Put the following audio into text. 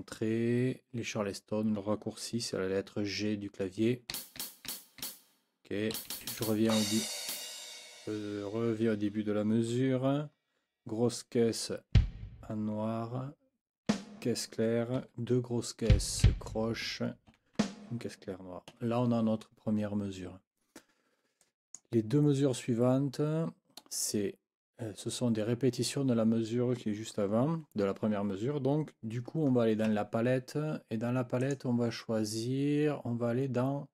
Entrée, les Charleston, le raccourci c'est la lettre G du clavier. Ok, je reviens au début de la mesure. Grosse caisse en noir, caisse claire, 2 grosses caisses croche, une caisse claire noire. Là on a notre première mesure. Les 2 mesures suivantes, ce sont des répétitions de la mesure qui est juste avant, de la première mesure. Donc du coup on va aller dans la palette, et dans la palette on va choisir, on va aller dans